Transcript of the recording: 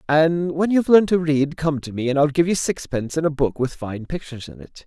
And when you've learned to read, come to me, and I'll give you 6 pence and a book with fine pictures in it.